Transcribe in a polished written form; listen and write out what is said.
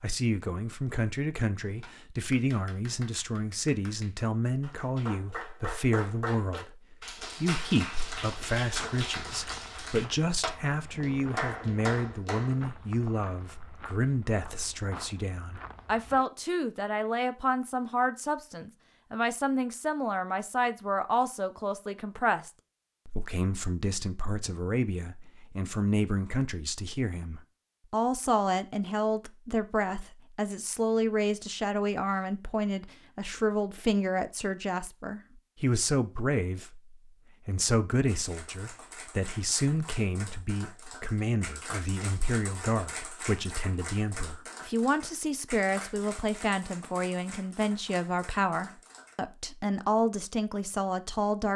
I see you going from country to country, defeating armies and destroying cities until men call you the fear of the world. You heap up fast riches, but just after you have married the woman you love, grim death strikes you down. I felt, too, that I lay upon some hard substance, and by something similar my sides were also closely compressed. People came from distant parts of Arabia and from neighboring countries to hear him. All saw it and held their breath as it slowly raised a shadowy arm and pointed a shriveled finger at Sir Jasper. He was so brave and so good a soldier that he soon came to be commander of the Imperial Guard, which attended the Emperor. If you want to see spirits, we will play phantom for you and convince you of our power. And all distinctly saw a tall, dark